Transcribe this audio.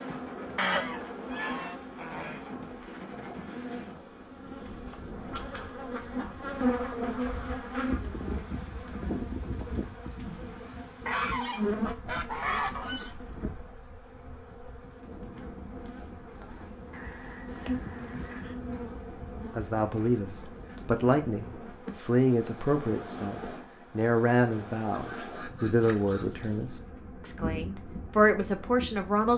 As thou believest. But lightning, fleeing its appropriate self, ne'er ran as thou, who thitherward returnest. Exclaimed, for it was a portion of Ronald's